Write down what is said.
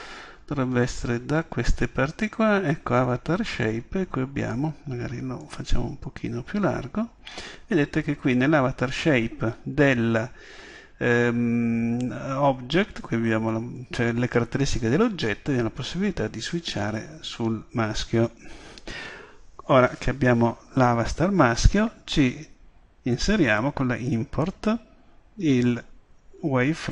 dovrebbe essere da queste parti qua. Ecco avatar shape, e qui abbiamo, magari lo facciamo un pochino più largo, vedete che qui nell'avatar shape del object, qui abbiamo cioè le caratteristiche dell'oggetto, abbiamo la possibilità di switchare sul maschio. Ora che abbiamo l'avatar maschio, ci inseriamo con la import il waveframe